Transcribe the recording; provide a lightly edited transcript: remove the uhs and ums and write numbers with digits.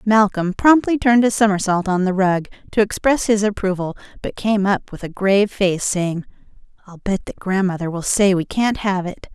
Malcolm promptly turned a somersault on the rug to express his approval, but came up with a grave face, saying, "I'll bet that Grandmother will say we can't have it."